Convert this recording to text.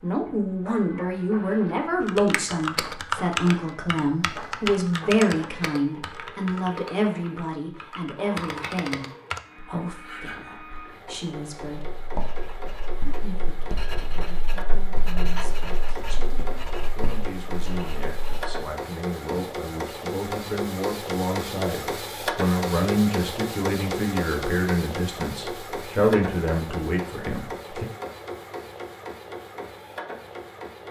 "No wonder you were never lonesome," said Uncle Clem, who was very kind and loved everybody and everything. "Oh, Philip," she whispered. One of these was new here, so I can hang the rope and the boat had been warped alongside, when a running, gesticulating figure appeared in the distance, shouting to them to wait for him.